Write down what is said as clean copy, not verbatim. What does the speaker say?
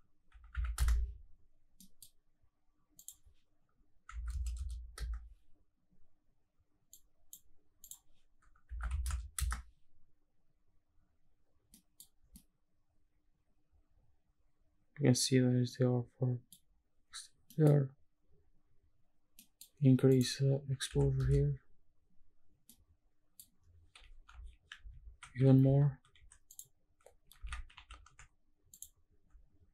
You can see that is the R4 there. Increase exposure here even more.